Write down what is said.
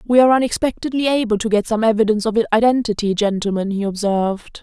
"We are unexpectedly able to get some evidence of identity, gentlemen," he observed.